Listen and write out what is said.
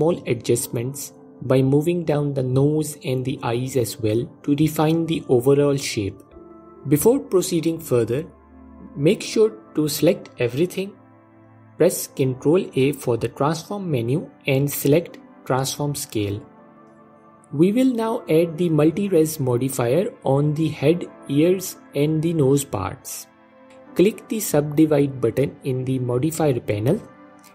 small adjustments by moving down the nose and the eyes as well to refine the overall shape. Before proceeding further, make sure to select everything. Press Ctrl A for the transform menu and select transform scale. We will now add the multi-res modifier on the head, ears and the nose parts. Click the subdivide button in the modifier panel